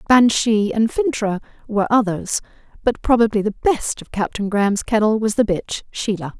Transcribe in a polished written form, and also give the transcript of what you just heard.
Banshee and Fintra were others, but probably the best of Captain Graham's kennel was the bitch, Sheila.